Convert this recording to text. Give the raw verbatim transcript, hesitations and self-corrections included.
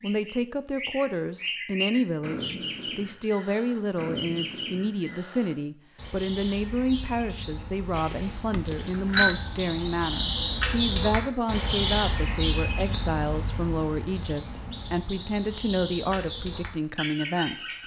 When they take up their quarters in any village, they steal very little in its immediate vicinity, but in the neighbouring parishes they rob and plunder in the most daring manner. These vagabonds gave out that they were exiles from Lower Egypt, and pretended to know the art of predicting coming events.